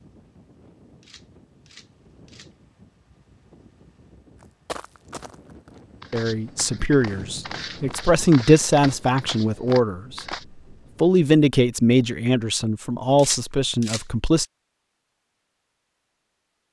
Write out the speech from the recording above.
Superiors, expressing dissatisfaction with orders, fully vindicates Major Anderson from all suspicion of complicity.